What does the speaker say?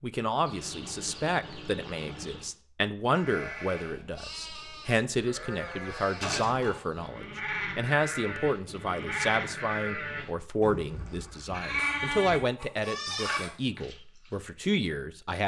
we can obviously suspect that it may exist and wonder whether it does. Hence, it is connected with our desire for knowledge and has the importance of either satisfying or thwarting this desire. Until I went to edit the Brooklyn Eagle, where for 2 years I had